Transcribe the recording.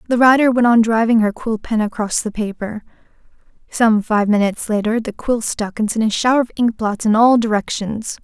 The writer went on driving her quill pen across the paper. Some 5 minutes later, the quill stuck and sent a shower of ink blots in all directions.